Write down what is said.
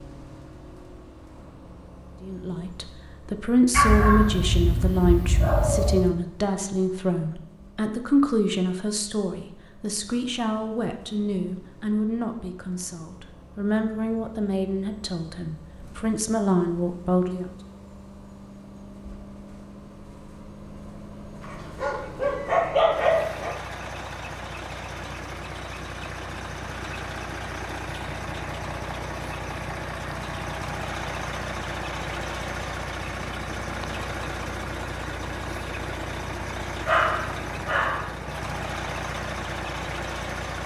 Light, the prince saw the magician of the lime tree sitting on a dazzling throne. At the conclusion of her story, the screech owl wept anew and would not be consoled. Remembering what the maiden had told him, Prince Milan walked boldly up.